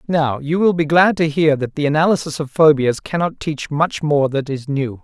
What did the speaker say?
Now, you will be glad to hear that the analysis of phobias cannot teach much more that is new.